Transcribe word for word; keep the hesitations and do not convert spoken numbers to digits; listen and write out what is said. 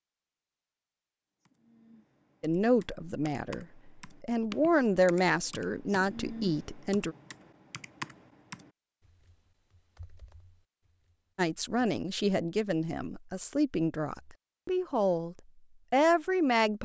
note of the matter and warned their master not to eat and drink. Nights running she had given him a sleeping draught. Behold, every magpie